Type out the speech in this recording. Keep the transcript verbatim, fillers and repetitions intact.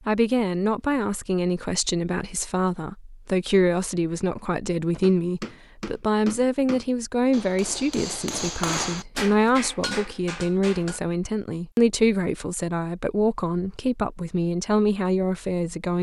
I began not by asking any question about his father, though curiosity was not quite dead within me, but by observing that he was growing very studious since we parted, and I asked what book he had been reading so intently. "Only too grateful," said I, "but walk on, keep up with me, and tell me how your affairs are going